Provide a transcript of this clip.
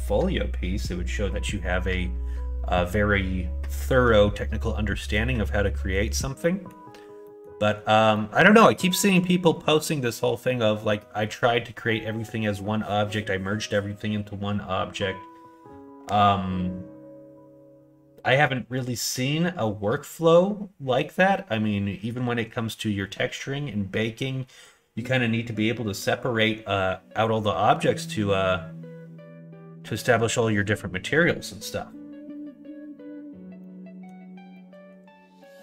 portfolio piece, it would show that you have a very thorough technical understanding of how to create something. But I don't know, I keep seeing people posting this whole thing of like, I tried to create everything as one object, I merged everything into one object. I haven't really seen a workflow like that. I mean, even when it comes to your texturing and baking, you kind of need to be able to separate out all the objects to establish all your different materials and stuff.